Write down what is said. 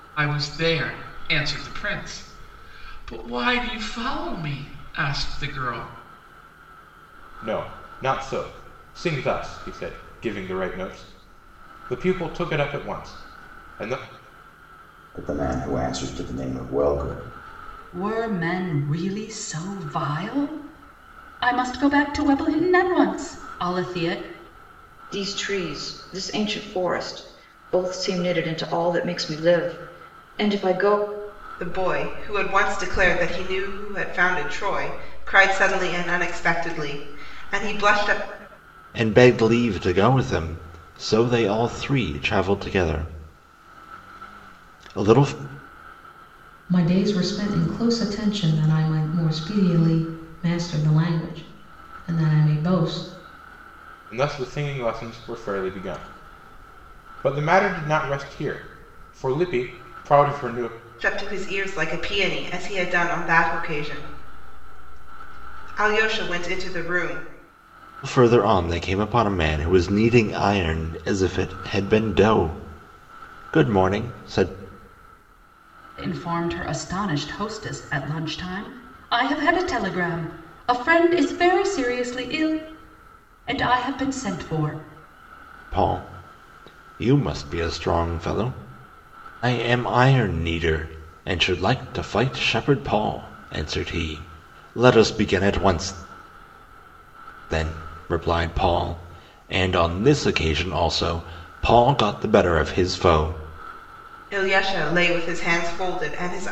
"I was there," answered the prince. "But why do you follow me?" asked the girl. "No, not so. Sing thus," he said, giving the right notes. The pupil took it up at once, and But the man who answered to the name of Wellgood. "Were men really so vile? I must go back to Webblehinton at once. Alethea." "These trees, this ancient forest, both seem knitted into all that makes me live. And if I go—" The boy, who had once declared that he knew who had founded Troy, cried suddenly and unexpectedly, and he blushed up and begged leave to go with them. So they all three travelled together. My days were spent in close attention that I might more speedily master the language, and that I may boast. And thus the singing lessons were fairly begun. But the matter did not rest here, for Lippy, proud of her new, up to his ears like a peony, as he had done on that occasion. Alyosha went into the room. Further on they came upon a man who was kneading iron as if it had been dough. "Good morning," informed her astonished hostess at lunchtime. "I have had a telegram. A friend is very seriously ill, and I have been sent for." "Paul, you must be a strong fellow." "I am Iron Kneader, and should like to fight Shepherd Paul," answered he. "Let us begin at once, then," replied Paul, and on this occasion also Paul got the better of his foe. Ilyasha lay with his hands folded and his